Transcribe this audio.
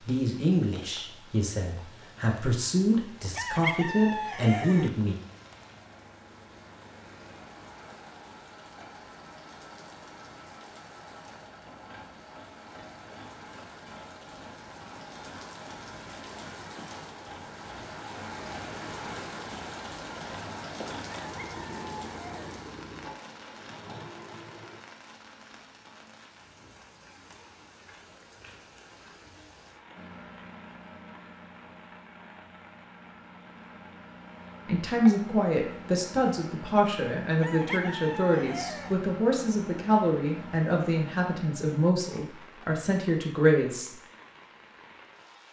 These English, he said, have pursued, discomfited, and wounded me. In times of quiet, the studs of the Pasha and of the Turkish authorities, with the horses of the cavalry and of the inhabitants of Mosul, are sent here to graze.